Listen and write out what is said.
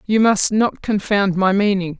You must not confound my meaning.